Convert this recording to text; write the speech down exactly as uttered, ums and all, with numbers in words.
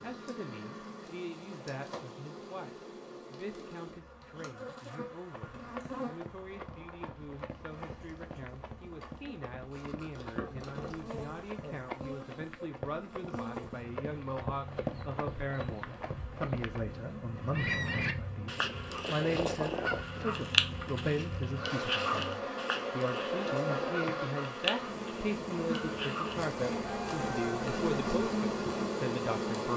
As for the name, we use that of his wife. This Countess Tray is his own word. The notorious beauty of whom, so history recounts, he was senilely enamored, and on whose gaudy account he was eventually run through the body by a young Mohawk of a paramour. Some years later, on Monday last my feast, my lady said, "Joseph, your bench is a beautiful thing." The Archdeacon had created the exact tasting length of Turkey carpet, he knew, before the boat could, said the doctor